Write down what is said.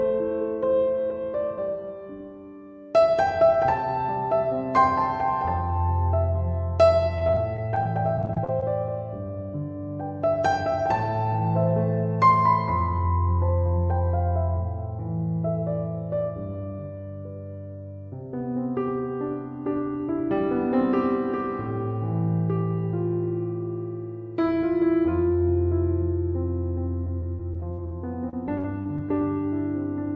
(no speech)